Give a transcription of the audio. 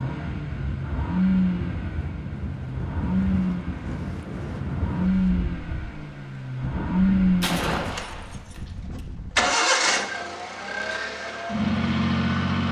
(no speech)